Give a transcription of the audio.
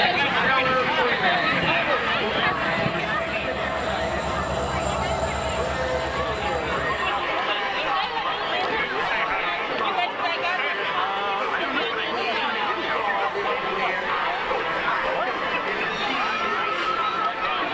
(no speech)